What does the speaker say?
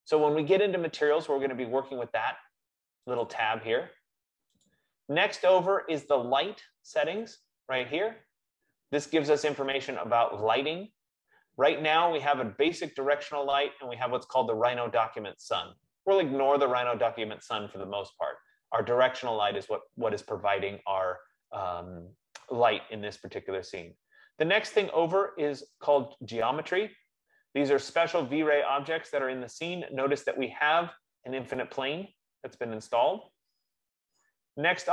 So when we get into materials, we're going to be working with that little tab here. Next over is the light settings right here. This gives us information about lighting. Right now, we have a basic directional light, and we have what's called the Rhino Document Sun. We'll ignore the Rhino Document Sun for the most part. Our directional light is what is providing our light in this particular scene. The next thing over is called geometry. These are special V-Ray objects that are in the scene. Notice that we have an infinite plane that's been installed. Next